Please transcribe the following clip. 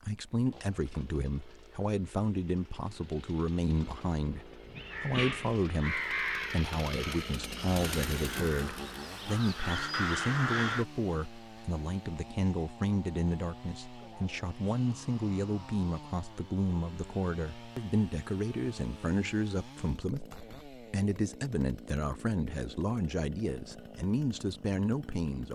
I explained everything to him, how I had found it impossible to remain behind, how I had followed him, and how I had witnessed all that had occurred. Then we passed through the same door as before, and the light of the candle framed it in the darkness, and shot one single yellow beam across the gloom of the corridor. There have been decorators and furnishers up from Plymouth, and it is evident that our friend has large ideas, and means to spare no pains